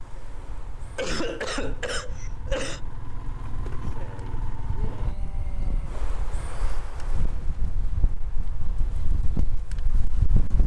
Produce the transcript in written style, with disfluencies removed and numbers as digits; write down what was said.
(no speech)